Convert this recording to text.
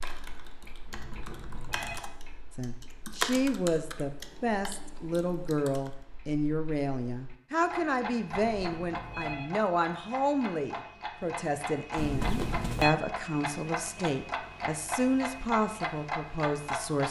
She was the best little girl in Euralia. How can I be vain when I know I'm homely? Protested Anne. Have a council of state as soon as possible, proposed the sorceress.